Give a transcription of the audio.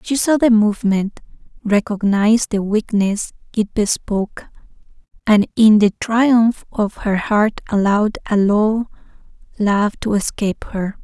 She saw the movement, recognized the weakness it bespoke, and in the triumph of her heart allowed a low laugh to escape her.